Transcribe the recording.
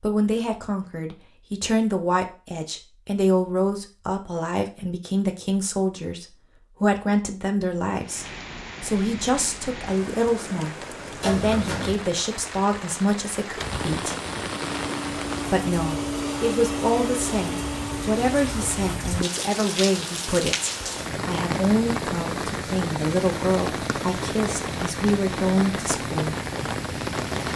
But when they had conquered, he turned the white edge, and they all rose up alive and became the king's soldiers, who had granted them their lives. So he just took a little more, and then he gave the ship's dog as much as it could eat. But no, it was all the same, whatever he said and whichever way he put it. I had only come to claim the little girl I kissed as we were going to school.